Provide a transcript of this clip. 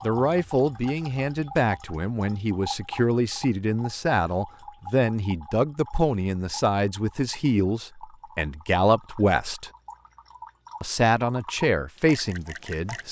the rifle being handed back to him when he was securely seated in the saddle. Then he dug the pony in the sides with his heels and galloped west. Sat on a chair facing the kid,